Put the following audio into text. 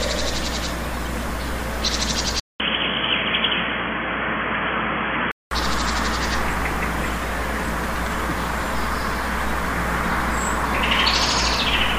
(no speech)